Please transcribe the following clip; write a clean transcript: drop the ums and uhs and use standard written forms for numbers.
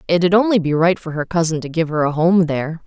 It'd only be right for her cousin to give her a home there.